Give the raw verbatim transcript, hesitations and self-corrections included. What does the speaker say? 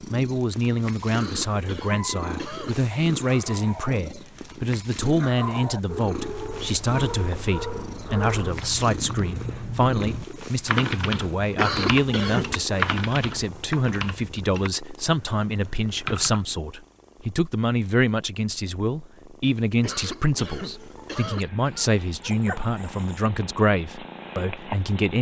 Mabel was kneeling on the ground beside her grandsire, with her hands raised as in prayer, but as the tall man entered the vault, she started to her feet and uttered a slight scream. Finally, Mister Lincoln went away after yielding enough to say he might accept two hundred fifty dollars sometime in a pinch of some sort. He took the money very much against his will, even against his principles, thinking it might save his junior partner from the drunkard's grave, and can get